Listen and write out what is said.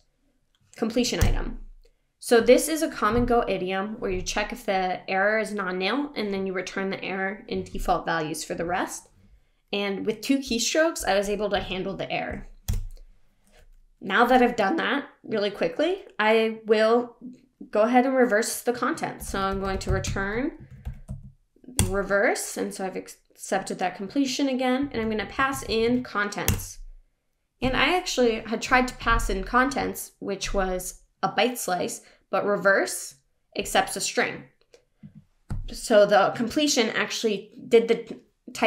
completion item. So this is a common Go idiom where you check if the error is non-nil and then you return the error in default values for the rest. And with 2 keystrokes, I was able to handle the error. Now that I've done that really quickly, I will go ahead and reverse the content. So I'm going to return reverse, and so I've accepted that completion again, and I'm going to pass in contents. And I actually had tried to pass in contents, which was a byte slice, but reverse accepts a string. So the completion actually did the